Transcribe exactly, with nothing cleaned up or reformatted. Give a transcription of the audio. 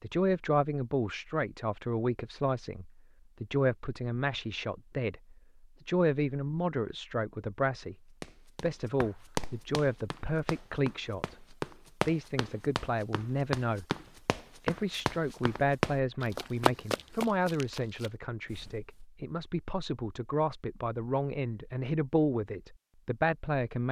The joy of driving a ball straight after a week of slicing, the joy of putting a mashie shot dead, the joy of even a moderate stroke with a brassy, best of all, the joy of the perfect cleek shot. These things the good player will never know. Every stroke we bad players make, we make him. For my other essential of a country stick, it must be possible to grasp it by the wrong end and hit a ball with it. The bad player can make